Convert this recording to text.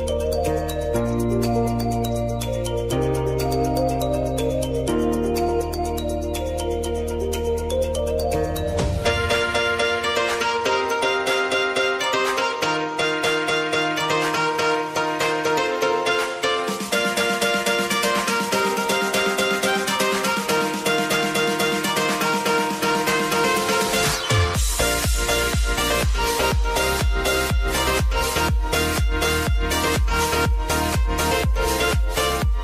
(no speech)